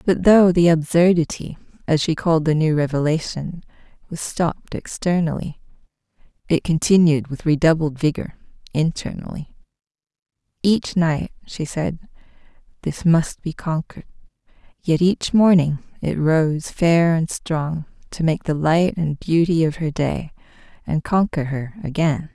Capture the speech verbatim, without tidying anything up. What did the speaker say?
But though the absurdity, as she called the new revelation, was stopped externally, it continued with redoubled vigor internally. Each night, she said, this must be conquered. Yet each morning it rose fair and strong to make the light and beauty of her day and conquer her again.